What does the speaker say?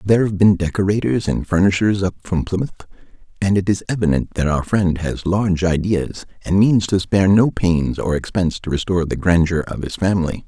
There have been decorators and furnishers up from Plymouth, and it is evident that our friend has large ideas and means to spare no pains or expense to restore the grandeur of his family.